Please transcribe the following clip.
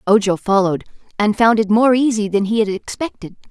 Ojo followed and found it more easy than he had expected.